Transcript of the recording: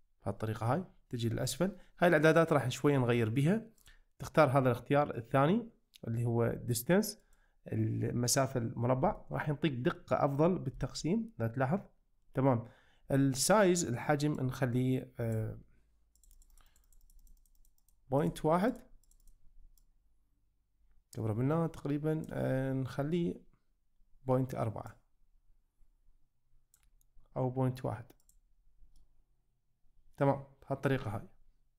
بهالطريقة هاي تجي للأسفل. هاي الإعدادات راح شوية نغير بها. تختار هذا الاختيار الثاني اللي هو distance، المسافة المربع، راح ينطيك دقة أفضل بالتقسيم لا تلاحظ. تمام. السايز الحجم نخليه 0.1 قبل منه تقريبا نخليه 0.4 أو 0.1. تمام بهالطريقة هاي.